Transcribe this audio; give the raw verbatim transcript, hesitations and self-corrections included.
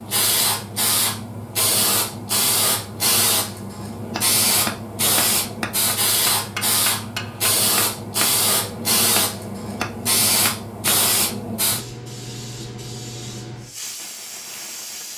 (no speech)